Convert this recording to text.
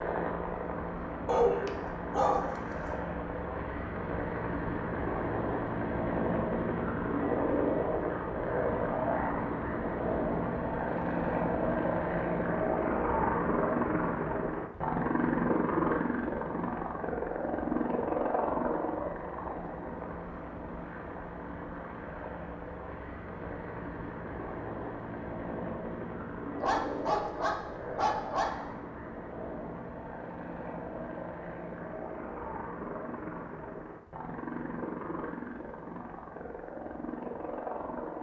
(no speech)